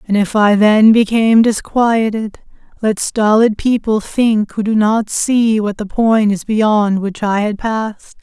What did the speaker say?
And if I then became disquieted, let stolid people think who do not see what the point is beyond which I had passed.